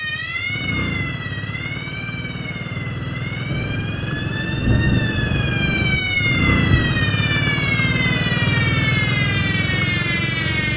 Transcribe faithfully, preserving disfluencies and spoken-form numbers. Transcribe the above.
(no speech)